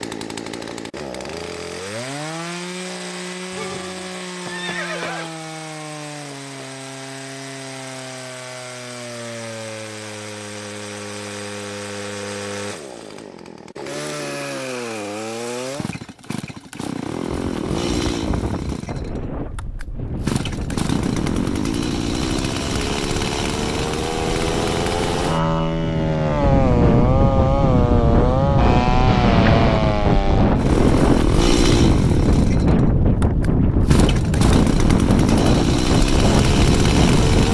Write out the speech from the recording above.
(no speech)